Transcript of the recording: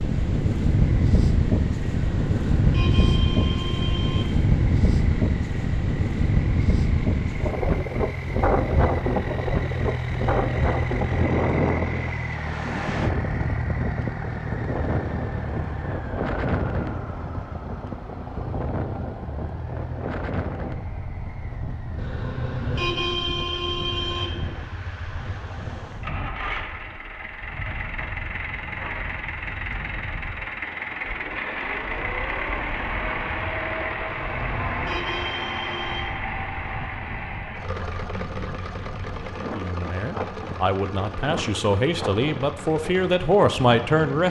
I would not pass you so hastily, but for fear that horse might turn